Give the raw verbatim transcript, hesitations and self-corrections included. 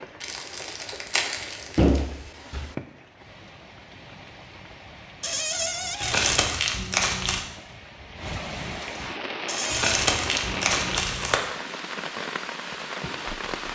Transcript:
(no speech)